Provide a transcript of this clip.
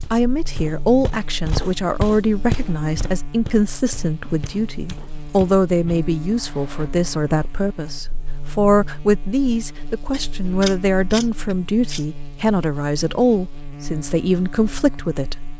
I omit here all actions which are already recognized as inconsistent with duty, although they may be useful for this or that purpose, for with these the question whether they are done from duty cannot arise at all, since they even conflict with it.